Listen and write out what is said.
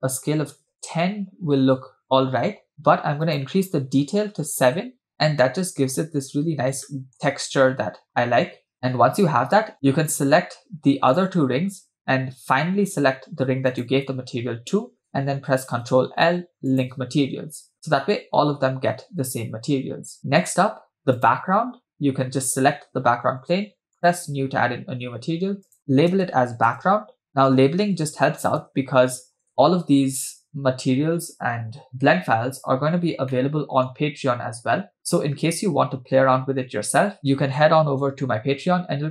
a scale of 10 will look all right, but I'm going to increase the detail to 7, and that just gives it this really nice texture that I like. And once you have that, you can select the other 2 rings and finally select the ring that you gave the material to, and then press Ctrl-L, link materials. So that way all of them get the same materials. Next up, the background. You can just select the background plane, press new to add in a new material, label it as background. Now labeling just helps out because all of these materials and blend files are going to be available on Patreon as well. So in case you want to play around with it yourself, you can head on over to my Patreon and you'll